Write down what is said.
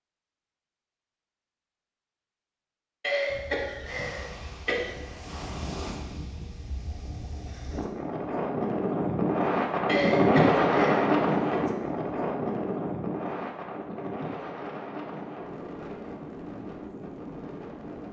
(no speech)